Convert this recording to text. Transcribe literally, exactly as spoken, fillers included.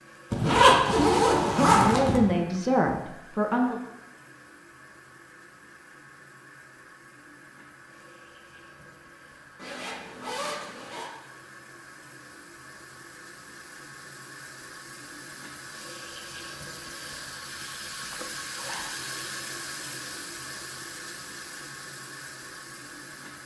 More than they deserved, for Uncle...